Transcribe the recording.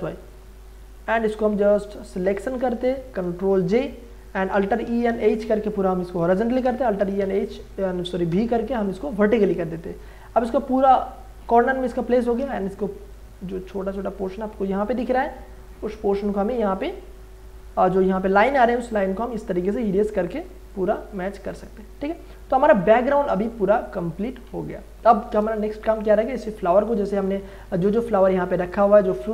Y, and इसको हम just selection करते, control J and alter E and H करके पूरा हम इसको हॉरिजॉन्टली करते, alter E and H sorry भी करके हम इसको वर्टिकली कर देते। अब इसको पूरा कॉर्नर में इसका प्लेस हो गया, एंड इसको जो छोटा छोटा पोर्शन आपको यहाँ पे दिख रहा है उस पोर्शन को हमें यहाँ पे जो यहाँ पे लाइन आ रहे हैं उस लाइन को हम इस तरीके से इरेज करके पूरा मैच कर सकते हैं। ठीक है, तो हमारा बैकग्राउंड अभी पूरा कंप्लीट हो गया। अब हमारा नेक्स्ट काम क्या रहेगा, इस फ्लावर को जैसे हमने जो फ्लावर यहाँ पे रखा हुआ है, जो